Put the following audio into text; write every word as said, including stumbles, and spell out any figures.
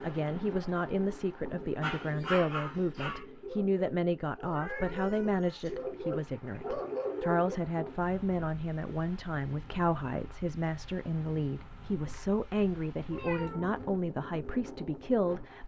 Again, he was not in the secret of the Underground Railroad movement. He knew that many got off, but how they managed it, he was ignorant. Charles had had five men on him at one time, with Cowhides, his master, in the lead. He was so angry that he ordered not only the high priest to be killed,